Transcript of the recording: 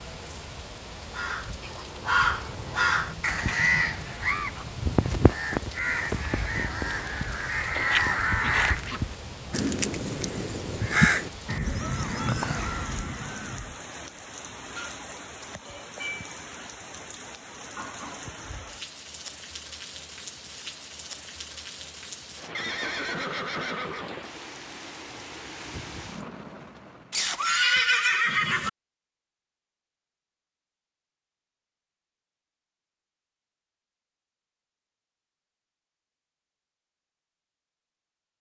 (no speech)